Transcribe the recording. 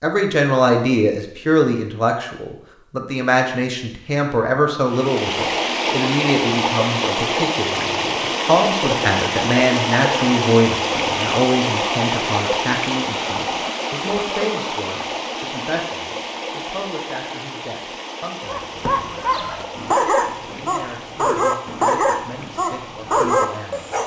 Every general idea is purely intellectual. Let the imagination tamper ever so little with it immediately becomes a particular idea. Hobbes would have it that man's naturally buoyancy, and always intent upon attacking himself, his most famous work, The Confessions, was published after his death, sometimes in their activities relate with many sick or feeble animals.